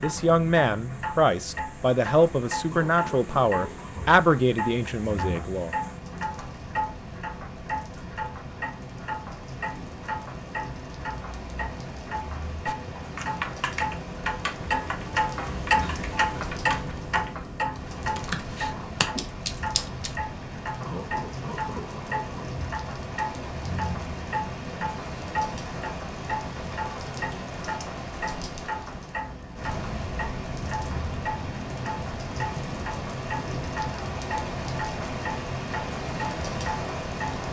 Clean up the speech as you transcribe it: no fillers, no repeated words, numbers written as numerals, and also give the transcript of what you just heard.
This young man, Christ, by the help of a supernatural power, abrogated the ancient Mosaic law.